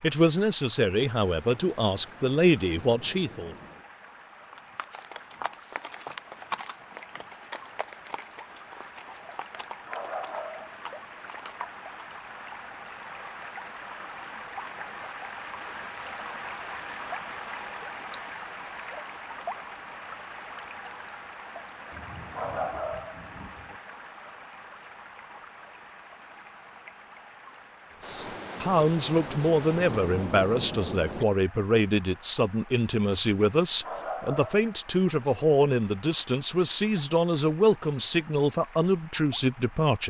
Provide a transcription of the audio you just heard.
It was necessary, however, to ask the lady what she thought. Pounds looked more than ever embarrassed as their quarry paraded its sudden intimacy with us, and the faint toot of a horn in the distance was seized on as a welcome signal for unobtrusive departure.